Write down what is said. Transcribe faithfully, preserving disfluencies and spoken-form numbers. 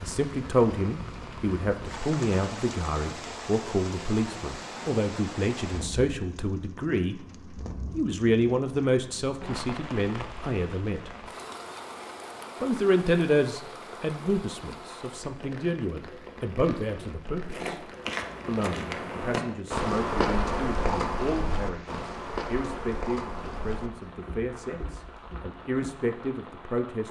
I simply told him he would have to pull me out of the gharry or call the policeman. Although good-natured and social to a degree, he was really one of the most self-conceited men I ever met. Both are intended as advertisements of something genuine, and both answer the purpose. London, the passengers smoke and irritating all carriages, irrespective of the presence of the fair sex, and irrespective of the protest